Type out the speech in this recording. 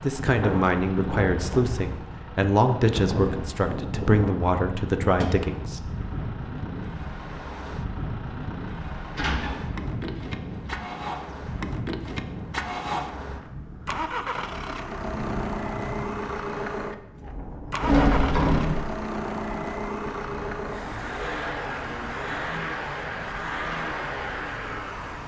This kind of mining required sluicing, and long ditches were constructed to bring the water to the dry diggings.